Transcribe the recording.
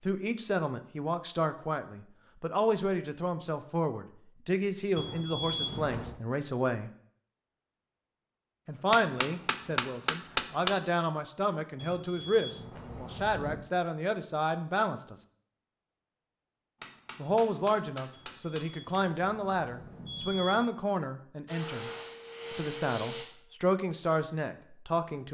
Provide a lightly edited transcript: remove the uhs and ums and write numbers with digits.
Through each settlement he walked Star quietly, but always ready to throw himself forward, dig his heels into the horse's flanks, and race away. "And finally," said Wilson, "I got down on my stomach and held to his wrists, while Shadrack sat on the other side and balanced us. The hole was large enough so that he could climb down the ladder, swing around the corner, and enter to the saddle, stroking Star's neck, talking to